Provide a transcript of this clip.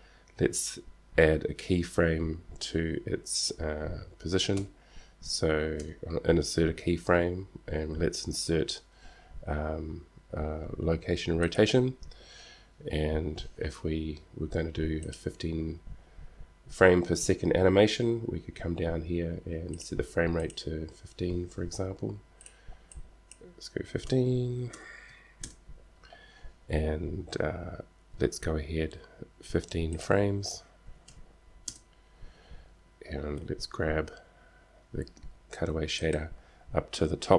Let's add a keyframe to its position. So I'm going to insert a keyframe, and let's insert location and rotation. And if we're going to do a 15 frame per second animation, we could come down here and set the frame rate to 15, for example. Let's go 15, and let's go ahead 15 frames, and let's grab the cutaway shader up to the top